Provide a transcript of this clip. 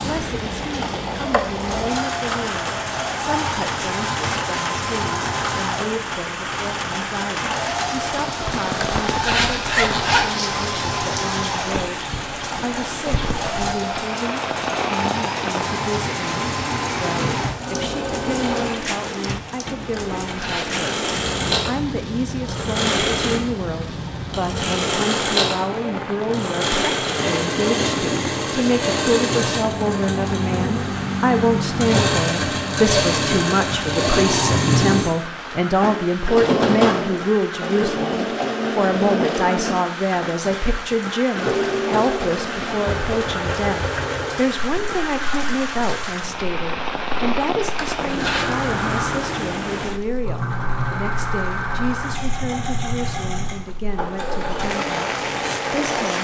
Residents usually come in the name of the Lord. Some cut branches from the trees and waved them before Ahaziah, who stopped the car and scattered twigs from the bushes that were near the road. I was sick and in prison, and you came to visit me. Well, if she could get along without me, I could get along without her. I'm the easiest going crazy in the world, but when it comes to allowing the girl you are practically engaged to make a fool of herself over another man, I won't stand for it." This was too much for the priests of the temple and all the important men who ruled Jerusalem. For a moment I saw red as I pictured Jim, helpless before approaching death. "There's one thing I can't make out," I stated, "and that is the strange cry of my sister in her delirium." Next day Jesus returned to Jerusalem and again went to the temple. This time